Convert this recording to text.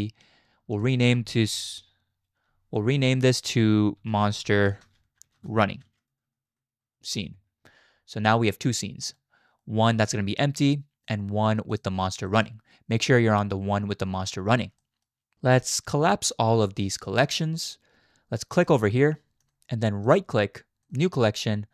We'll rename this to monster running scene. So now we have two scenes. One that's going to be empty and one with the monster running. Make sure you're on the one with the monster running. Let's collapse all of these collections. Let's click over here and then right click, new collection,